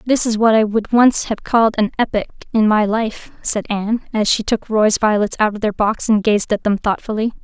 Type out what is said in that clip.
"This is what I would once have called an epoch in my life," said Anne, as she took Roy's violets out of their box and gazed at them thoughtfully.